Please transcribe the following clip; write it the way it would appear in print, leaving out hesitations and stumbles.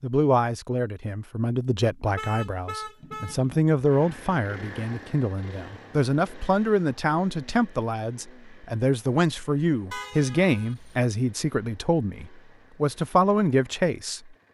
The blue eyes glared at him from under the jet-black eyebrows, and something of their old fire began to kindle in them. "There's enough plunder in the town to tempt the lads, and there's the wench for you." His game, as he'd secretly told me, was to follow and give chase.